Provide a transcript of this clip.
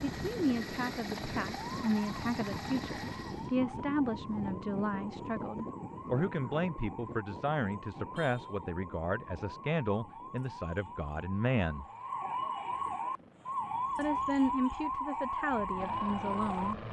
Between the attack of the past and the attack of the future, the establishment of July struggled. Or who can blame people for desiring to suppress what they regard as a scandal in the sight of God and man? Let us then impute to the fatality of things alone